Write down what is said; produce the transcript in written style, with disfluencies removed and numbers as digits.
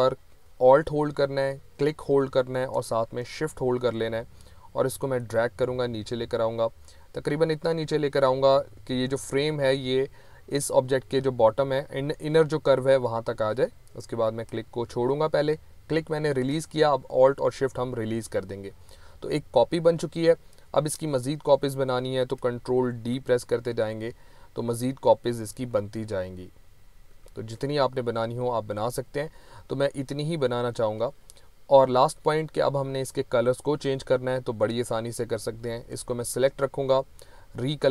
और alt hold करना है, क्लिक होल्ड करना है और साथ में शिफ्ट होल्ड कर लेना है और इसको मैं ड्रैग करूँगा, नीचे लेकर आऊँगा। तकरीबन इतना नीचे लेकर आऊँगा कि ये जो फ्रेम है ये इस ऑब्जेक्ट के जो बॉटम है इनर जो कर्व है वहाँ तक आ जाए। उसके बाद मैं क्लिक को छोड़ूंगा, पहले क्लिक मैंने रिलीज़ किया, अब ऑल्ट और शिफ्ट हम रिलीज़ कर देंगे। तो एक कॉपी बन चुकी है। अब इसकी मज़ीद कॉपीज़ बनानी है तो कंट्रोल डी प्रेस करते जाएंगे तो मज़ीद कॉपीज़ इसकी बनती जाएंगी। तो जितनी आपने बनानी हो आप बना सकते हैं, तो मैं इतनी ही बनाना चाहूँगा। और लास्ट पॉइंट कि अब हमने इसके कलर्स को चेंज करना है तो बड़ी आसानी से कर सकते हैं। इसको मैं सिलेक्ट रखूँगा, रीकलर